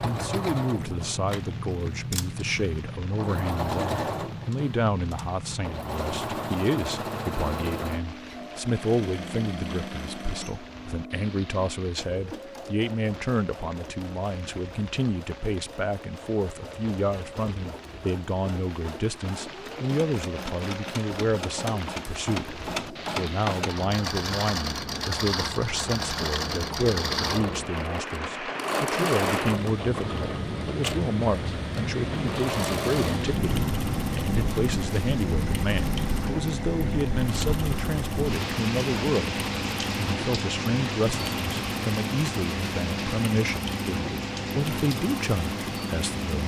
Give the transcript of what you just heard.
Until they moved to the side of the gorge beneath the shade of an overhanging rock and lay down in the hot sand to rest. "He is," replied the ape-man. Smith Oldwick fingered the grip of his pistol. With an angry toss of his head, the ape-man turned upon the two lions who had continued to pace back and forth a few yards from him. They had gone no great distance, and the others of the party became aware of the sounds of pursuit. For now the lions were whining, as though the fresh scent spoor of their quarry had reached their nostrils. The trail became more difficult, but was well marked, and showed indications of great antiquity, and in places the handiwork of man. It was as though he had been suddenly transported to another world, and he felt a strange restlessness that might easily have been a premonition of danger. "What if they do charge?" asked the girl.